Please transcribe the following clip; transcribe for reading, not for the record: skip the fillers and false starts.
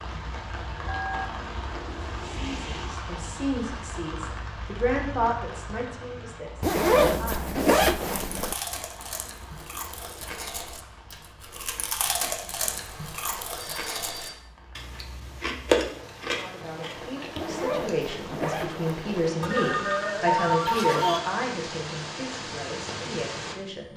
Seas. The grand thought that smites me was this. Situation between Peters and me by telling Peter that I had taken his place for the expedition.